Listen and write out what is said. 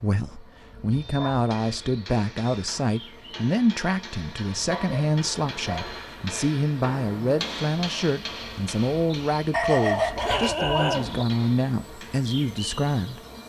Well, when he come out, I stood back out of sight and then tracked him to a second-hand slop shop and see him buy a red flannel shirt and some old ragged clothes, just the ones he's got on now, as you've described.